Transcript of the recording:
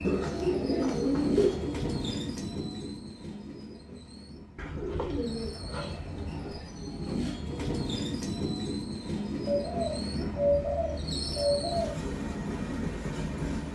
(no speech)